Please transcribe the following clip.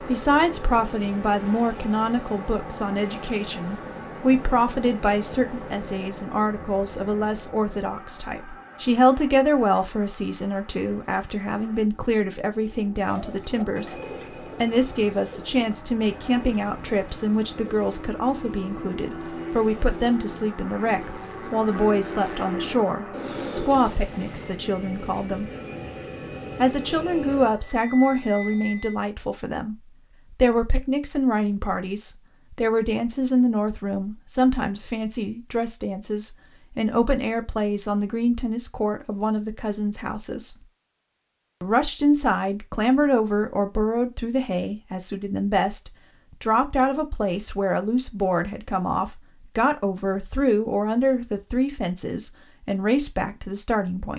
Besides profiting by the more canonical books on education, we profited by certain essays and articles of a less orthodox type. She held together well for a season or two after having been cleared of everything down to the timbers, and this gave us the chance to make camping out trips in which the girls could also be included, for we put them to sleep in the wreck while the boys slept on the shore. Squaw picnics, the children called them. As the children grew up, Sagamore Hill remained delightful for them. There were picnics and riding parties. There were dances in the north room, sometimes fancy dress dances, and open-air plays on the green tennis court of one of the cousins' houses. They rushed inside, clambered over or burrowed through the hay, as suited them best, dropped out of a place where a loose board had come off, got over, through, or under the 3 fences, and raced back to the starting point.